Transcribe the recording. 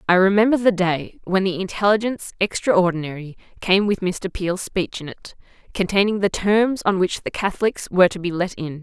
I remember the day when the Intelligence Extraordinary came with Mr. Peel's speech in it, containing the terms on which the Catholics were to be let in.